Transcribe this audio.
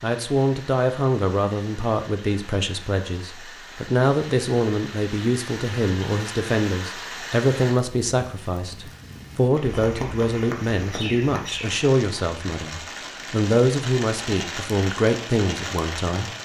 I had sworn to die of hunger rather than part with these precious pledges, but now that this ornament may be useful to him or his defenders, everything must be sacrificed. 4 devoted, resolute men can do much, assure yourself, madam, and those of whom I speak performed great things at one time.